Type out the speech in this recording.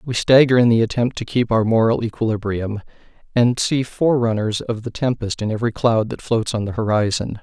We stagger in the attempt to keep our moral equilibrium, and see forerunners of the tempest in every cloud that floats on the horizon.